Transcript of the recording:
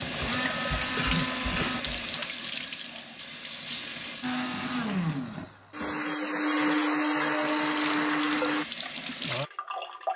(no speech)